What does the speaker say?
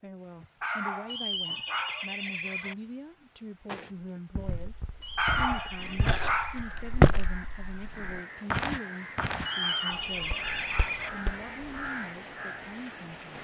Farewell, and away they went, Mademoiselle d'Oliva to report to her employers, and the cardinal, in a 7/7 of ineffable congealing, to his hotel. And the lovely little notes that came sometimes